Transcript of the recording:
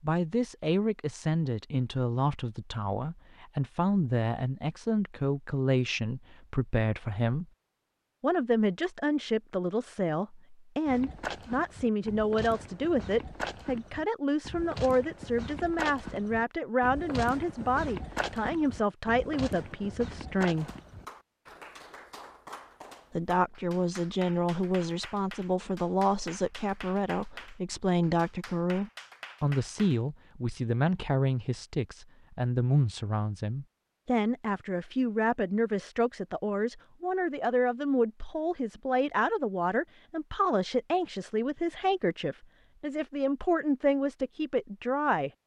By this Eric ascended into a loft of the tower, and found there an excellent collation prepared for him. One of them had just unshipped the little sail, and, not seeming to know what else to do with it, had cut it loose from the oar that served as a mast and wrapped it round and round his body, tying himself tightly with a piece of string. The doctor was the general who was responsible for the losses at Caporetto, explained Dr. Carew. On the seal, we see the man carrying his sticks, and the moon surrounds him. Then, after a few rapid nervous strokes at the oars, one or the other of them would pull his blade out of the water and polish it anxiously with his handkerchief, as if the important thing was to keep it dry.